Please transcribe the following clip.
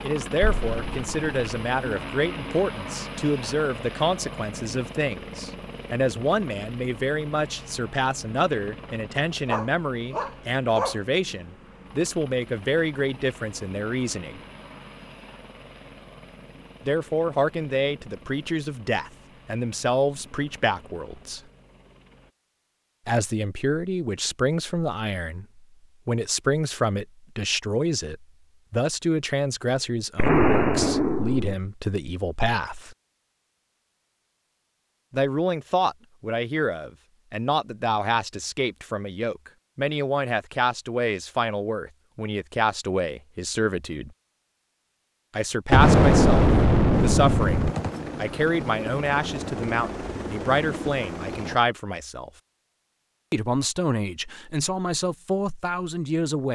It is therefore considered as a matter of great importance to observe the consequences of things. And as one man may very much surpass another in attention and memory and observation, this will make a very great difference in their reasoning. Therefore hearken they to the preachers of death, and themselves preach backwards. As the impurity which springs from the iron, when it springs from it, destroys it, thus do a transgressor's own works lead him to the evil path. Thy ruling thought would I hear of, and not that thou hast escaped from a yoke. Many a one hath cast away his final worth, when he hath cast away his servitude. I surpassed myself, the suffering. I carried mine own ashes to the mountain, a brighter flame I contrived for myself. Upon the Stone Age, and saw myself 4,000 years away.